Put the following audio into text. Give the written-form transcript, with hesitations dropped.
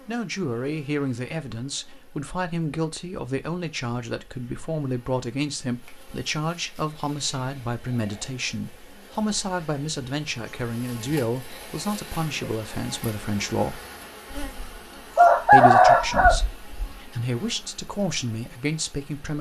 No jury, hearing the evidence, would find him guilty of the only charge that could be formally brought against him, the charge of homicide by premeditation. Homicide by misadventure occurring in a duel was not a punishable offence by the French law. Ladies' attractions, and he wished to caution me against speaking prematurely.